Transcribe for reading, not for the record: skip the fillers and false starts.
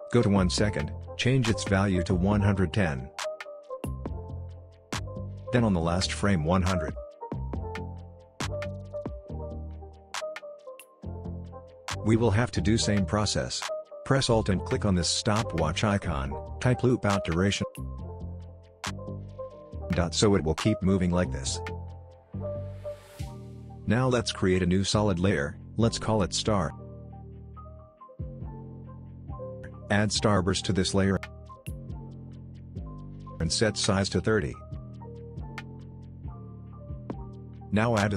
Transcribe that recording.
Go to 1 second, change its value to 110. Then on the last frame 100. We will have to do same process. Press Alt and click on this stopwatch icon, type loop out duration. So it will keep moving like this. Now let's create a new solid layer, let's call it star. Add starburst to this layer and set size to 30. Now add